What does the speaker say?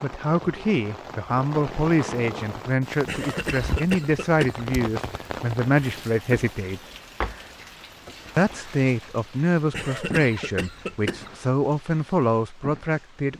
But how could he, the humble police agent, venture to express any decided views when the magistrate hesitated? That state of nervous prostration, which so often follows protracted